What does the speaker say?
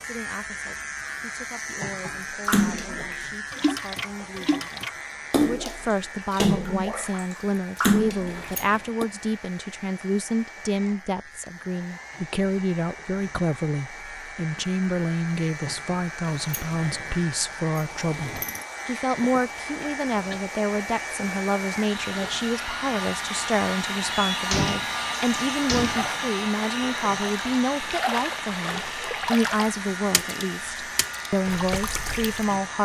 Sitting opposite, he took up the oars and pulled out over a sheet of sparkling blue water, which at first the bottom of white sand glimmered wavily, but afterwards deepened to translucent, dim depths of green. We carried it out very cleverly, and Chamberlain gave us 5,000 pounds apiece for our trouble. He felt more acutely than ever that there were depths in her lover's nature that she was powerless to stir into responsive life, and even were he free, imagining Cawthor would be no fit wife for him, in the eyes of the world at least. Willing voice, free from all